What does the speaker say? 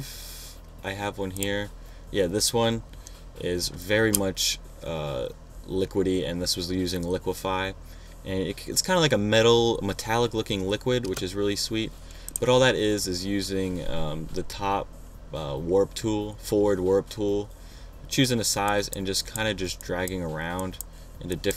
I have one here. Yeah, this one is very much liquidy, and this was using Liquify. And it's kind of like a metallic looking liquid, which is really sweet. But all that is using the top warp tool, forward warp tool, choosing a size and just kind of dragging around into different